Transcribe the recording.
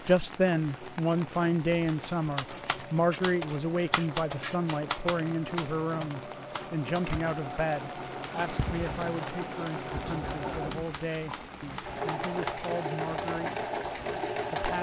Just then, one fine day in summer, Marguerite was awakened by the sunlight pouring into her room, and jumping out of bed, asked me if I would take her into the country for the whole day, and who was called Marguerite.